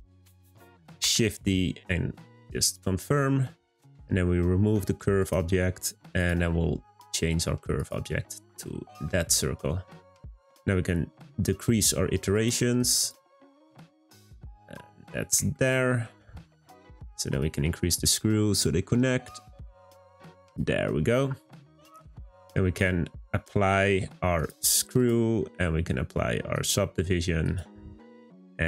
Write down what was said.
Shift-D and just confirm. And then we remove the curve object, and then we'll change our curve object to that circle. Now we can decrease our iterations. And that's there. So then we can increase the screw so they connect. There we go. And we can apply our screw, and we can apply our subdivision.